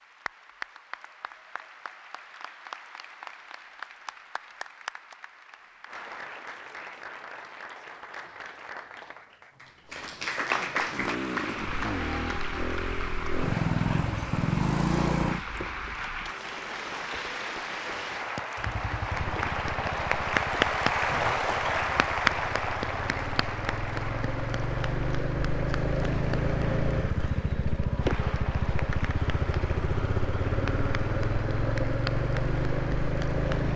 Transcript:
(no speech)